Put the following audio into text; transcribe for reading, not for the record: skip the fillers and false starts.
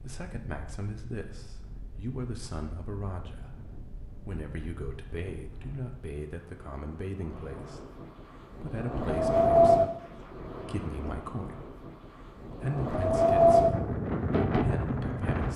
The second maxim is this: you are the son of a Raja. Whenever you go to bathe, do not bathe at the common bathing place, but at a place by yourself. Give me my coin. And the prince did so.